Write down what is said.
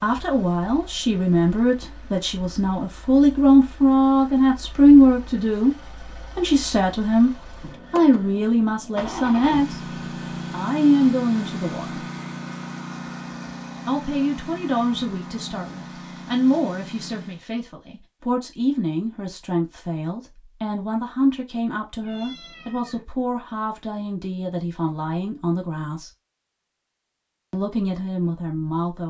After a while she remembered that she was now a fully grown frog and had spring work to do, and she said to him, "I really must lay some eggs. I am going into the water. I'll pay you $20 a week to start with, and more if you serve me faithfully." Towards evening her strength failed, and when the hunter came up to her, it was a poor half dying Deer that he found lying on the grass, looking at him with her mouth